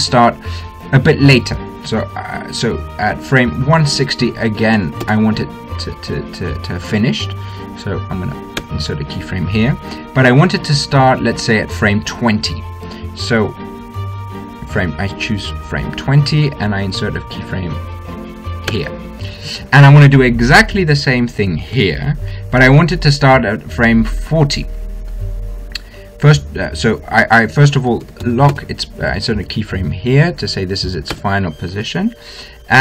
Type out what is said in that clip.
start a bit later. So at frame 160 again, I want it to have finished. So I'm going to insert a keyframe here, but I want it to start, let's say, at frame 20. So I choose frame 20 and I insert a keyframe here. And I want to do exactly the same thing here, but I want it to start at frame 40. First, so I first of all lock its, I insert a keyframe here to say this is its final position.